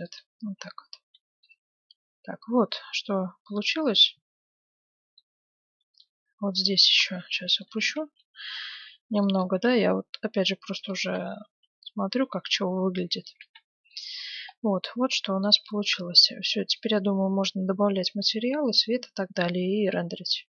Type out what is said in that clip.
Вот так вот. Так, вот что получилось. Вот здесь еще. Сейчас опущу. Немного, да, я вот опять же просто уже смотрю, как чего выглядит. Вот что у нас получилось. Все, теперь, я думаю, можно добавлять материалы, свет и так далее и рендерить.